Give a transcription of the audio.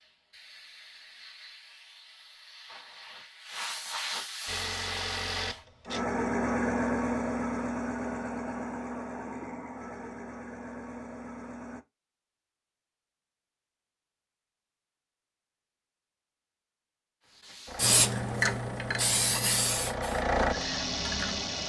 (no speech)